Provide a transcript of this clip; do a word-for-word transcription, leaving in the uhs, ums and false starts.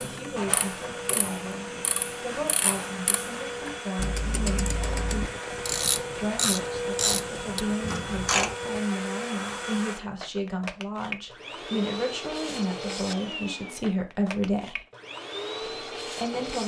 In his house she had gone to lodge, made it virtually inevitable he should see her every day, and then told